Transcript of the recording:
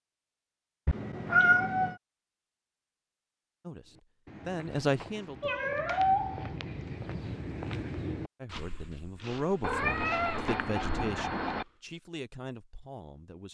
Noticed. Then, as I handled the I heard the name of Moreau before. Thick vegetation, chiefly a kind of palm that was